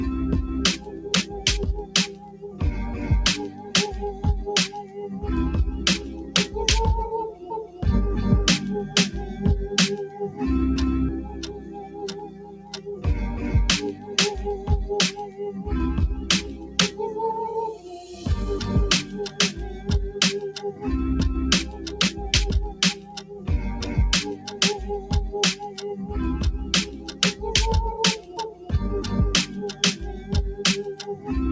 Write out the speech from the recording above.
(no speech)